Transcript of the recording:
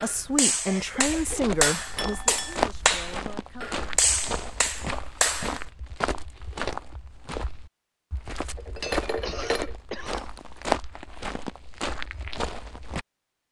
A sweet and trained singer was the English girl of our company.